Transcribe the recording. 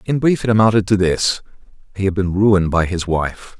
In brief, it amounted to this: he had been ruined by his wife.